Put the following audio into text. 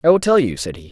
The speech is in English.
"I will tell you," said he.